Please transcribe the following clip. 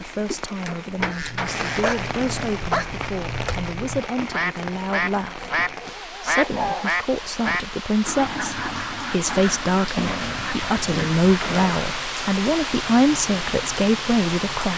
first time over the mountains, the door burst open as before, and the wizard entered with a loud laugh. Suddenly he caught sight of the princess. His face darkened, he uttered a low growl, and one of the iron circlets gave way with a crack.